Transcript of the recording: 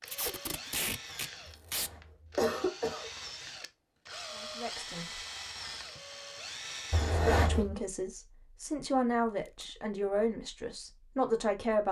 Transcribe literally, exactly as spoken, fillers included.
Rexton. Between kisses. Since you are now rich and your own mistress, not that I care about